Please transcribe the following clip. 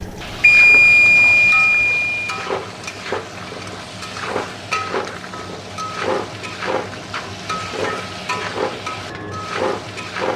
(no speech)